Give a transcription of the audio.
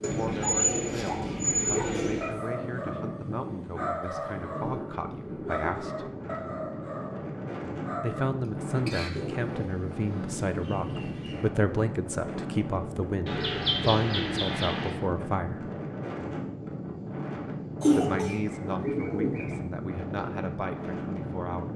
Before there was email, how did you make your way here to hunt the mountain goat when this kind of fog caught you? I asked. They found them at sundown and camped in a ravine beside a rock, with their blankets up to keep off the wind, thawing themselves out before a fire. That my knees knocked from weakness and that we had not had a bite for 24 hours.